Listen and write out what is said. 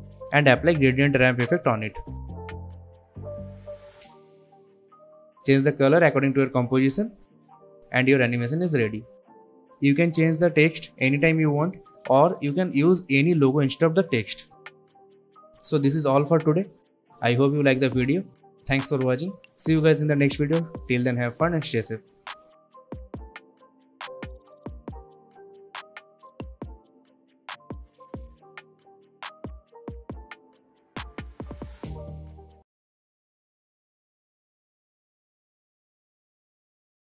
and apply gradient ramp effect on it. Change the color according to your composition and your animation is ready. You can change the text anytime you want, or you can use any logo instead of the text. So this is all for today. I hope you like the video. Thanks for watching. See you guys in the next video. Till then, have fun and stay safe.